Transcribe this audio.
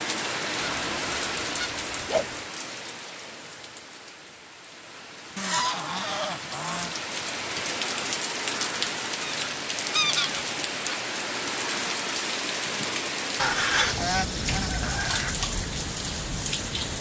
(no speech)